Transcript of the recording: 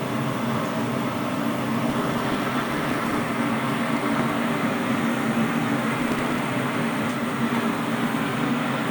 (no speech)